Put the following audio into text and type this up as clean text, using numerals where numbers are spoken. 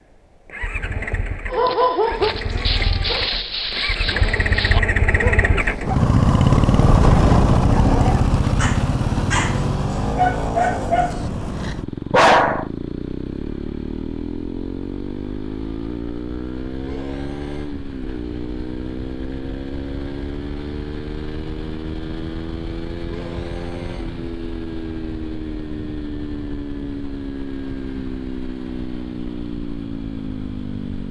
(no speech)